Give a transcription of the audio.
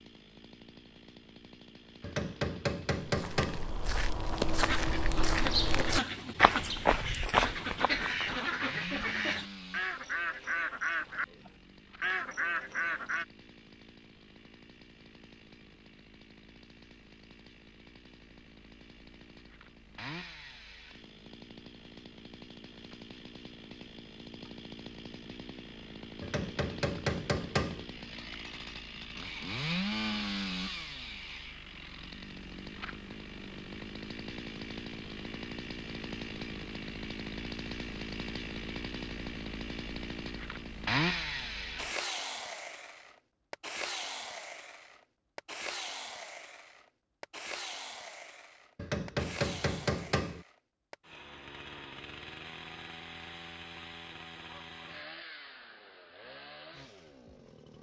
(no speech)